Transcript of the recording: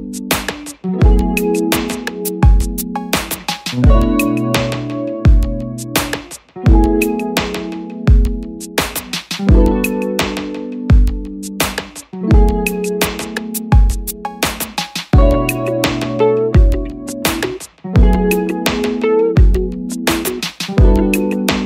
(no speech)